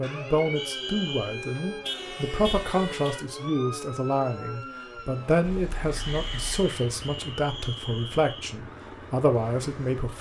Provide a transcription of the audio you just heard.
When bonnets do widen, the proper contrast is used as a lining, but then it has not a surface much adapted for reflection, otherwise it may perform